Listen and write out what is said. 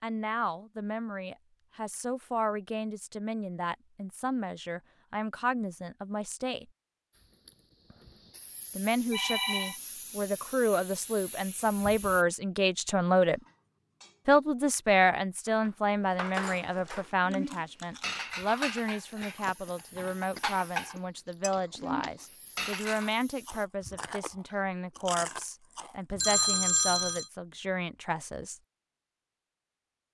And now the memory has so far regained its dominion that, in some measure, I am cognizant of my state. The men who shook me were the crew of the sloop and some laborers engaged to unload it. Filled with despair and still inflamed by the memory of a profound attachment, the lover journeys from the capital to the remote province in which the village lies, with the romantic purpose of disinterring the corpse and possessing himself of its luxuriant tresses.